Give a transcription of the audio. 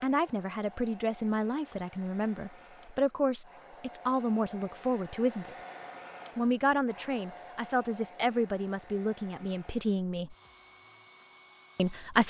and I've never had a pretty dress in my life that I can remember. But of course, it's all the more to look forward to, isn't it? When we got on the train, I felt as if everybody must be looking at me and pitying me. I